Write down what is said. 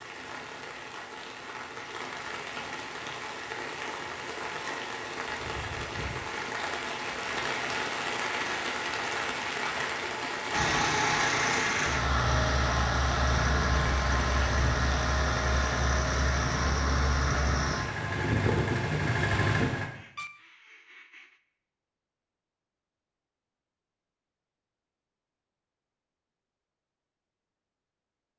(no speech)